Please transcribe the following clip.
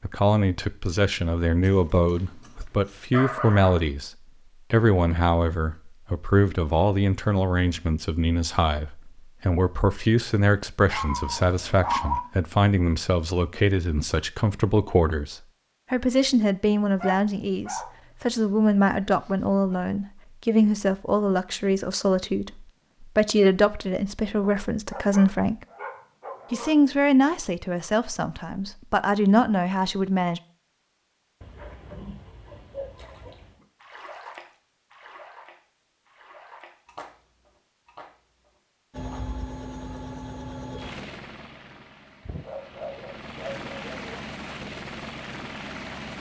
The colony took possession of their new abode with but few formalities. Everyone, however, approved of all the internal arrangements of Nina's hive, and were profuse in their expressions of satisfaction at finding themselves located in such comfortable quarters. Her position had been one of lounging ease, such as a woman might adopt when all alone, giving herself all the luxuries of solitude. But she had adopted it in special reference to Cousin Frank. She sings very nicely to herself sometimes, but I do not know how she would manage.